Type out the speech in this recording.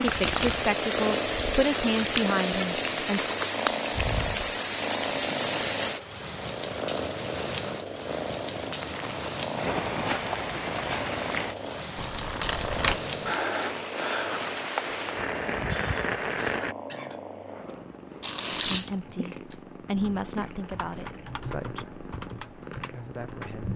He fixed his spectacles, put his hands behind him, and empty, and he must not think about it. Sight. As it apprehends.